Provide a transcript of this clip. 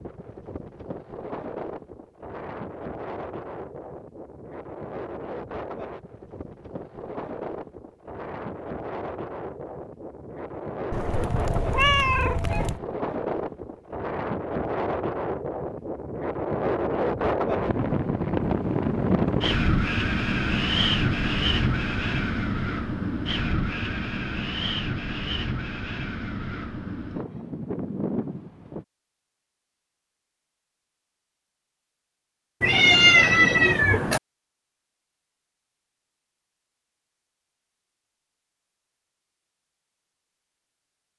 (no speech)